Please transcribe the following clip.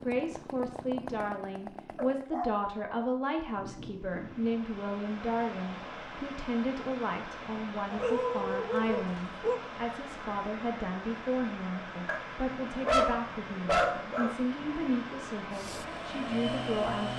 Grace Horsley Darling was the daughter of a lighthouse keeper named William Darling, who tended a light on one of the farm islands, as his father had done before him. But we'll take her back with me. And sinking beneath the surface, she drew the girl out